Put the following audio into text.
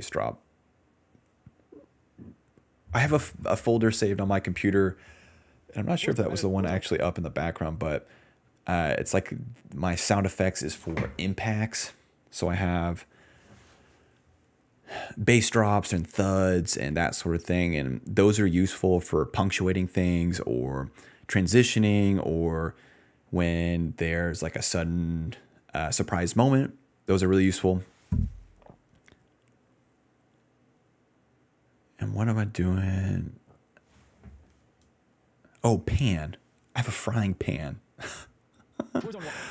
drop. I have a folder saved on my computer. I'm not sure if that was the one actually up in the background, but it's like my sound effects is for impacts. So I have bass drops and thuds and that sort of thing. And those are useful for punctuating things or transitioning, or when there's like a sudden surprise moment. Those are really useful. And what am I doing? Oh, pan. I have a frying pan.